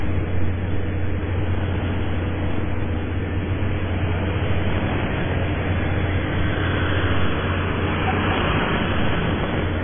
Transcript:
(no speech)